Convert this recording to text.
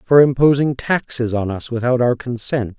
for imposing taxes on us without our consent,